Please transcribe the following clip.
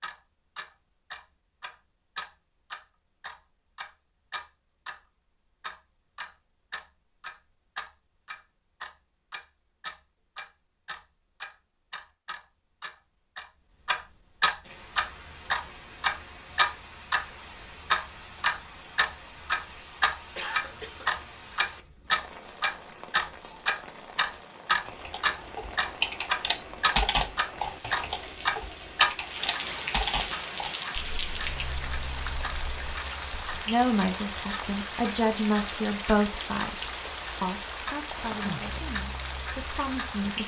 No, my dear Captain, a judge must hear both sides. That's part of my opinion. But promise me, if